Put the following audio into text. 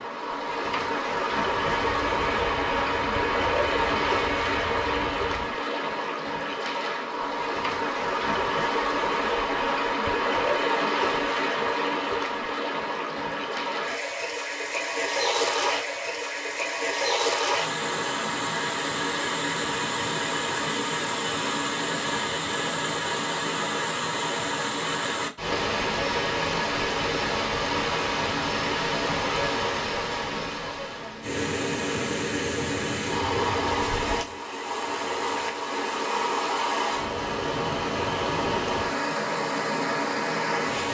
(no speech)